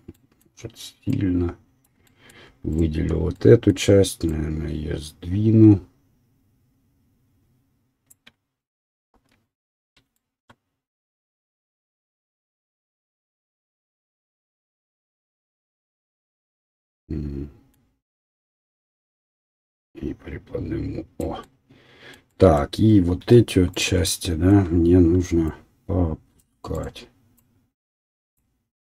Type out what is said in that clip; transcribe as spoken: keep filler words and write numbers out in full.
Что-то стильно. Выделю вот эту часть, наверное, ее сдвину. И приподниму. О. Так, и вот эти вот части, да, мне нужно поопускать.